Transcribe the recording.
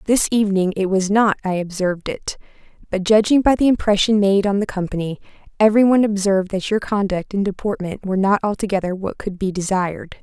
This evening it was not, I observed it. But judging by the impression made on the company, everyone observed that your conduct and deportment were not altogether what could be desired.